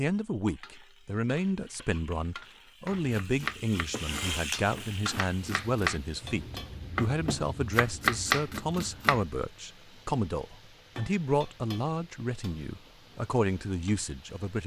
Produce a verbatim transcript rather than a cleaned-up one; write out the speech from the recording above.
the end of a week, there remained at Spinbronn only a big Englishman who had gout in his hands as well as in his feet, who had himself addressed as Sir Thomas Hawerburch, Commodore, and he brought a large retinue, according to the usage of a British